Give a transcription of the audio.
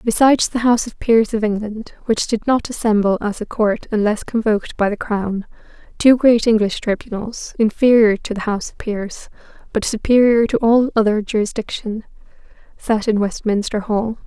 Besides the House of Peers of England, which did not assemble as a court unless convoked by the Crown, 2 great English tribunals, inferior to the House of Peers, but superior to all other jurisdiction, sat in Westminster Hall.